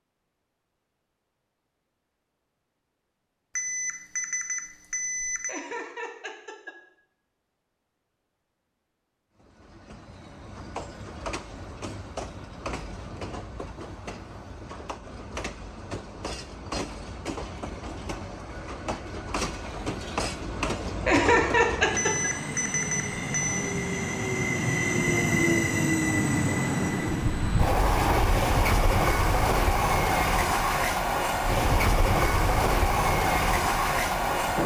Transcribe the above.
(no speech)